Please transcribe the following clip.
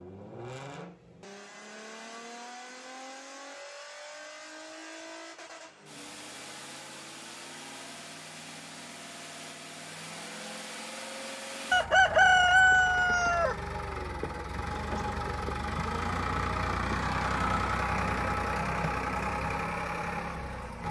(no speech)